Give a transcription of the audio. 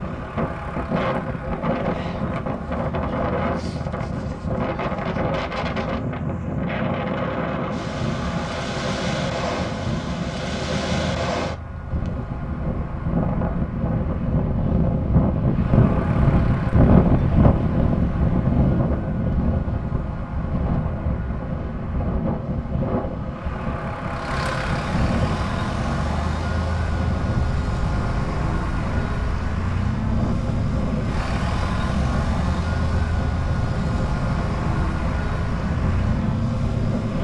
(no speech)